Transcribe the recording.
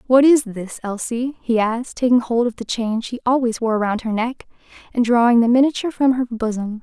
"What is this, Elsie?" he asked, taking hold of the chain she always wore around her neck and drawing the miniature from her bosom.